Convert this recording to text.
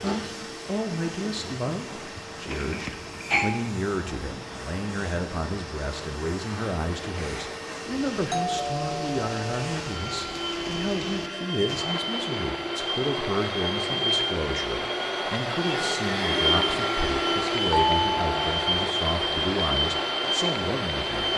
Oh, my dearest love, she urged, clinging nearer to him, laying her head upon his breast and raising her eyes to his. Remember how strong we are in our happiness, and how weak he is in his misery. Could have heard her innocent disclosure, and could have seen the drops of pity kissed away by her husband from the soft blue eyes, so loving of him.